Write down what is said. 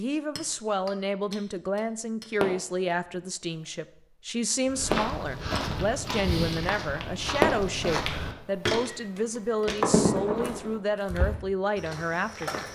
The heave of a swell enabled him to glance incuriously after the steamship. She seemed smaller, less genuine than ever, a shadow shape that boasted visibility solely through that unearthly light on her afterdeck.